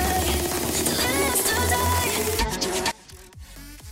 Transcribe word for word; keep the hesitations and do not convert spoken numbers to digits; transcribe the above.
(no speech)